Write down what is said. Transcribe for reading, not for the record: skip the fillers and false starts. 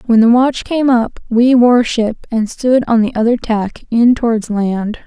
When the watch came up, we wore ship and stood on the other tack in towards land.